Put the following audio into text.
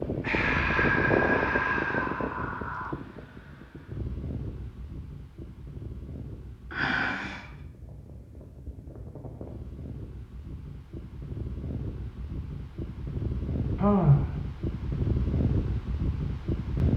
(no speech)